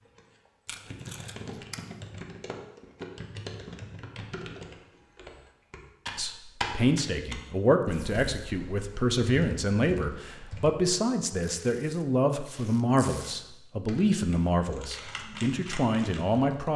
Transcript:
Painstaking, a workman to execute with perseverance and labor. But besides this, there is a love for the marvelous, a belief in the marvelous, intertwined in all my projects.